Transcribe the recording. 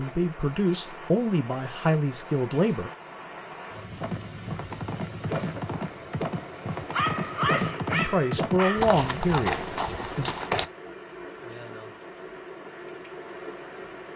be produced only by highly skilled labor. And priced for a long period.